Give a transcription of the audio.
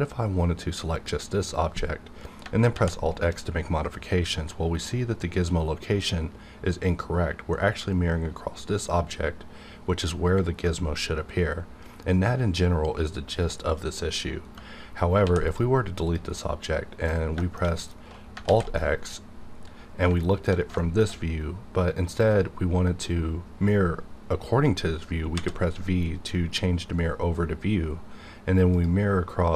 If I wanted to select just this object and then press Alt-X to make modifications, well, we see that the gizmo location is incorrect. We're actually mirroring across this object, which is where the gizmo should appear. And that in general is the gist of this issue. However, if we were to delete this object and we pressed Alt-X and we looked at it from this view, but instead we wanted to mirror according to this view, we could press V to change the mirror over to view, and then we mirror across